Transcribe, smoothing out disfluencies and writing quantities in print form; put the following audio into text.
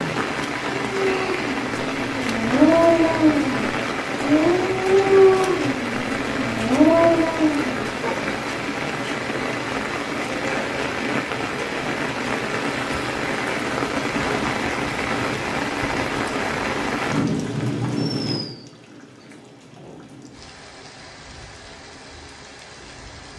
(no speech)